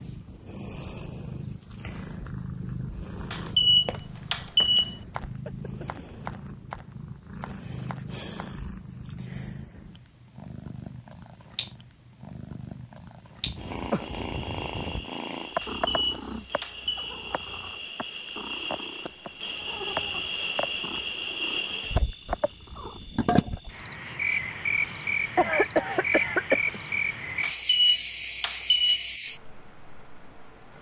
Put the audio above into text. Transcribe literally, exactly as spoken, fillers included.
(no speech)